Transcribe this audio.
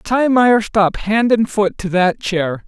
Tie Meyer stop hand and foot to that chair.